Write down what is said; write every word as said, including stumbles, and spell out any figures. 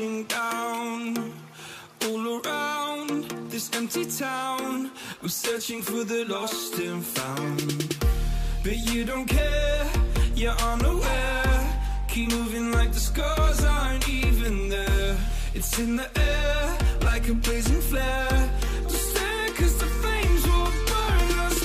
down all around this empty town. I'm searching for the lost and found, but you don't care, you're unaware. Keep moving like the scars aren't even there. It's in the air like a blazing flare.